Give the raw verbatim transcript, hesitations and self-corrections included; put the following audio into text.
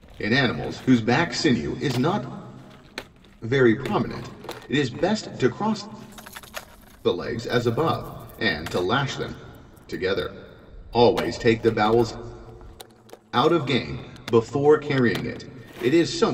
In animals whose back sinew is not very prominent, it is best to cross the legs as above and to lash them together. Always take the bowels out of game before carrying it. It is some